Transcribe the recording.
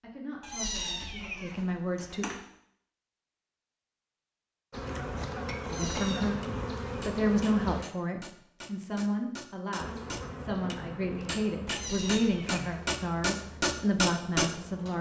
I could not tell her that she had taken my words too from her, but there was no help for it, and someone, alas, someone I greatly hated, was waiting for her at the stars and the black masses of large